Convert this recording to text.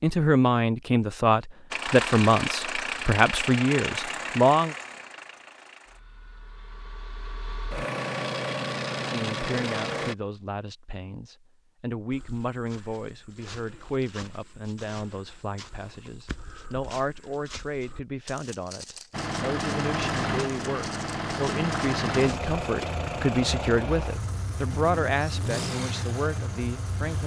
Into her mind came the thought that for months, perhaps for years, long, peering out through those latticed panes, and a weak muttering voice would be heard quavering up and down those flagged passages. No art or trade could be founded on it. No diminution of daily work or increase of daily comfort could be secured with it. The broader aspect in which the work of the Franklin